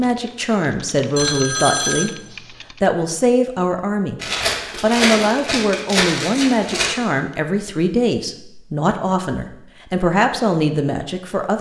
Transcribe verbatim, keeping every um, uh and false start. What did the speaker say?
Magic charm, said Rosalie thoughtfully. That will save our army. But I am allowed to work only one magic charm every three days, not oftener. And perhaps I'll need the magic for other